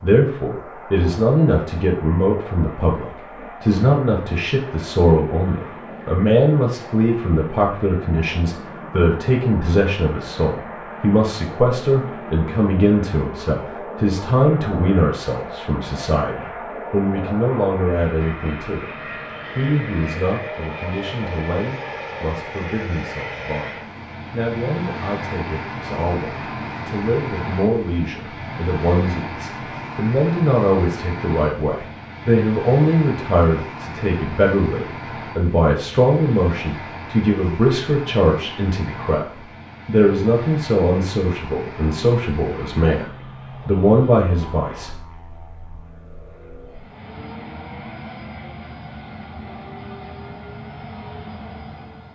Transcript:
Therefore, it is not enough to get remote from the public. 'Tis not enough to shift the sorrow only. A man must flee from the popular conditions that have taken possession of his soul. He must sequester and come again to himself. 'Tis time to wean ourselves from society, when we can no longer add anything to it. He who is not in a condition to lend must forbid himself to borrow. Now the end, I take it, is all one, to live with more leisure and at one's ease. But men do not always take the right way. They have only retired to take a better lead, and by a stronger motion to give a brisker charge into the crowd. There is nothing so unsociable and sociable as man, the one by his vice,